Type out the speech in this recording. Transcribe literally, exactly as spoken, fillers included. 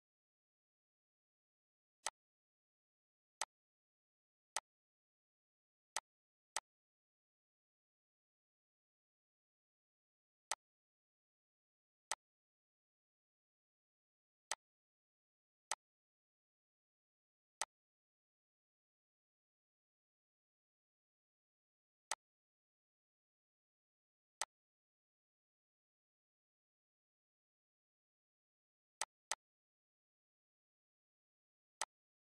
(no speech)